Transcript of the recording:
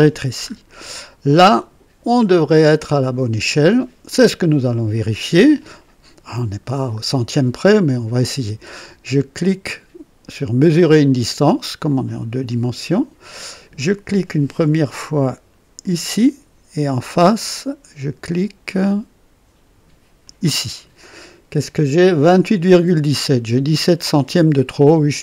rétréci. Là, on devrait être à la bonne échelle. C'est ce que nous allons vérifier. On n'est pas au centième près, mais on va essayer. Je clique sur mesurer une distance, comme on est en 2 dimensions. Je clique une première fois ici, et en face, je clique ici. Qu'est-ce que j'ai? 28,17. J'ai 17 centièmes de trop. Oui,